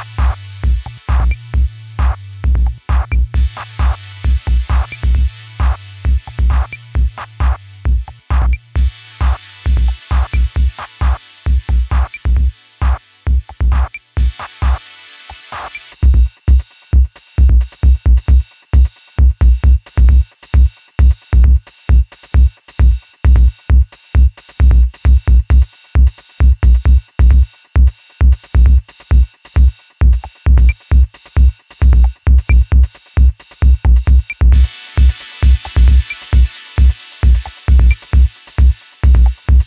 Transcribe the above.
(no speech)